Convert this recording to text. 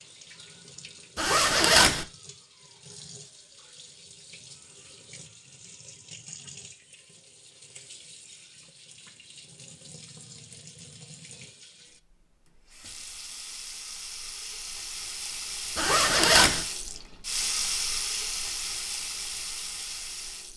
(no speech)